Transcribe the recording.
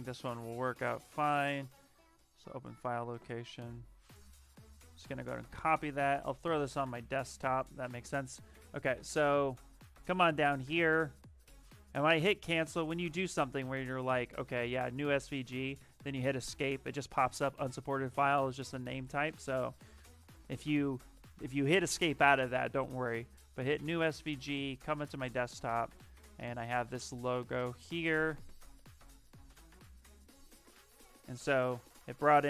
This one will work out fine. So open file location. Just gonna go ahead and copy that. I'll throw this on my desktop. That makes sense. Okay, so come on down here. And when I hit cancel, when you do something where you're like, okay, yeah, new SVG, then you hit escape, it just pops up unsupported file is just a name type. So if you hit escape out of that, don't worry. But hit new SVG, come into my desktop, and I have this logo here. And so it brought in